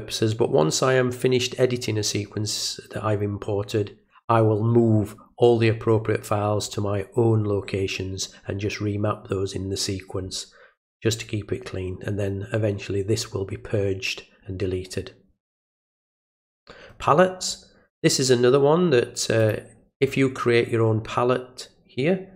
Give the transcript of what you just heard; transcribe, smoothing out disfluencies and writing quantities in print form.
purposes, but once I am finished editing a sequence that I've imported, I will move all the appropriate files to my own locations and just remap those in the sequence just to keep it clean, and then eventually this will be purged and deleted. Palettes. This is another one that if you create your own palette here,